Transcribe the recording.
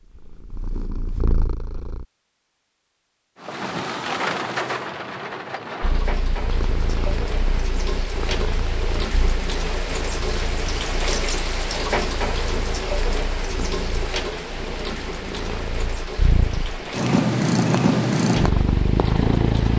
(no speech)